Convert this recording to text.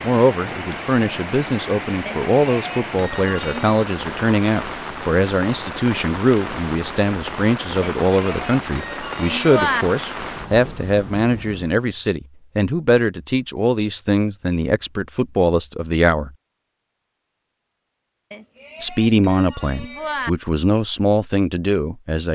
Moreover, it would furnish a business opening for all those football players our colleges are turning out. For as our institution grew and we established branches of it all over the country, we should, of course, have to have managers in every city. And who better to teach all these things than the expert footballist of the hour? Speedy Monoplane, which was no small thing to do, as I